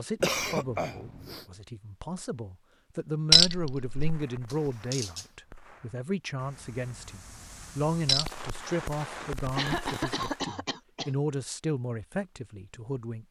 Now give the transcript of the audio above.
Was it probable, was it even possible, that the murderer would have lingered in broad daylight, with every chance against him, long enough to strip off the garments of his victim, in order still more effectively to hoodwink